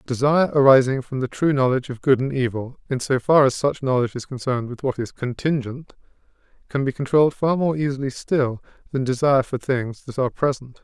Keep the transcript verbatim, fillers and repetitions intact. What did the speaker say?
Desire arising from the true knowledge of good and evil, insofar as such knowledge is concerned with what is contingent, can be controlled far more easily still than desire for things that are present.